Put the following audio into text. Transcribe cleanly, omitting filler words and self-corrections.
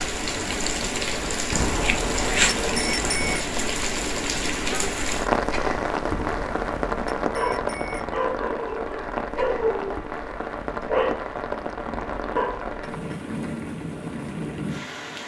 (no speech)